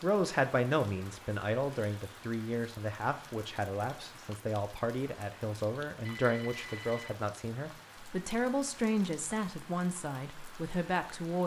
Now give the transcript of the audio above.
Rose had by no means been idle during the 3.5 years which had elapsed since they all partied at Hillsover, and during which the girls had not seen her. The terrible stranger sat at one side, with her back toward